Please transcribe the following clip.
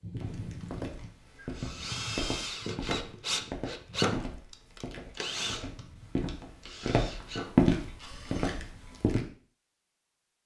(no speech)